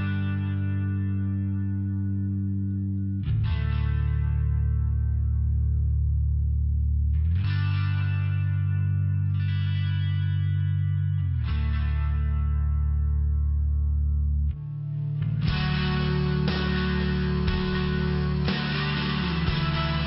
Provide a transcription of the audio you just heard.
(no speech)